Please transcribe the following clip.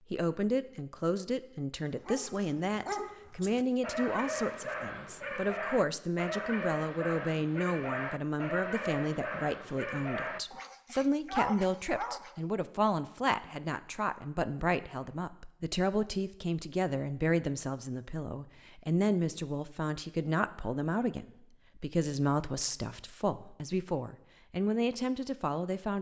He opened it and closed it and turned it this way and that, commanding it to do all sorts of things. But of course the magic umbrella would obey no one but a member of the family that rightfully owned it. Suddenly Cap'n Bill tripped, and would have fallen flat had not Trot and Button-Bright held him up. The terrible teeth came together and buried themselves in the pillow, and then Mr. Wolf found he could not pull them out again, because his mouth was stuffed full, as before, and when they attempted to follow, they found